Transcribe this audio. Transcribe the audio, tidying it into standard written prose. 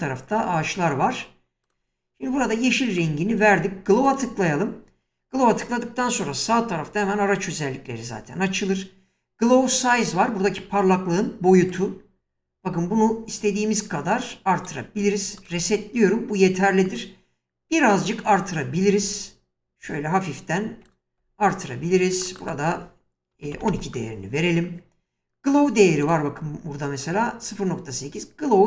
tarafta ağaçlar var. Şimdi burada yeşil rengini verdik. Glow'a tıklayalım. Glow'a tıkladıktan sonra sağ tarafta hemen araç özellikleri zaten açılır. Glow size var. Buradaki parlaklığın boyutu. Bakın bunu istediğimiz kadar artırabiliriz. Resetliyorum. Bu yeterlidir. Birazcık artırabiliriz. Şöyle hafiften artırabiliriz. Burada 12 değerini verelim. Glow değeri var bakın burada mesela 0.8. Glow